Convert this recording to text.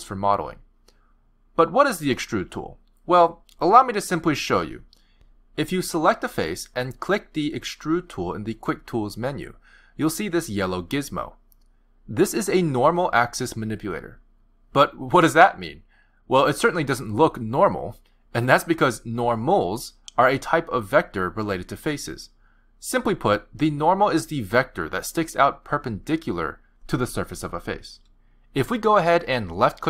for modeling. But what is the extrude tool? Well, allow me to simply show you. If you select a face and click the extrude tool in the quick tools menu, you'll see this yellow gizmo. This is a normal axis manipulator. But what does that mean? Well, it certainly doesn't look normal, and that's because normals are a type of vector related to faces. Simply put, the normal is the vector that sticks out perpendicular to the surface of a face. If we go ahead and left-click